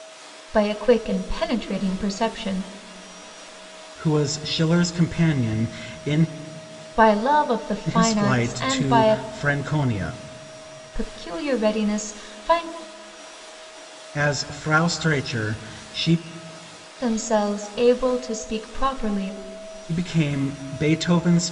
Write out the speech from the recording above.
By a quick and penetrating perception. Who was Schiller's companion in by love of the fine arts and by a Franconia. Peculiar readiness, as Frau Streicher, she themselves able to speak properly became Beethoven's